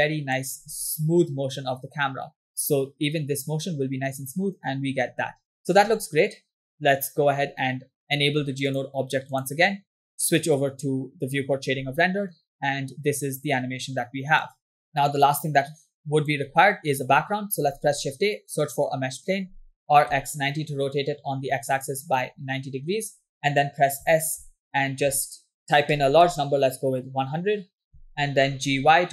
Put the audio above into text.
very nice smooth motion of the camera. So even this motion will be nice and smooth, and we get that. So that looks great. Let's go ahead and enable the GeoNode object once again, switch over to the viewport shading of rendered, and this is the animation that we have. Now the last thing that would be required is a background. So let's press Shift A, search for a mesh plane, RX90 to rotate it on the x-axis by 90 degrees, and then press S and just type in a large number. Let's go with 100, and then GY